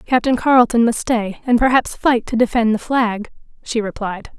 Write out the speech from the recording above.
Captain Carleton must stay and perhaps fight to defend the flag, she replied.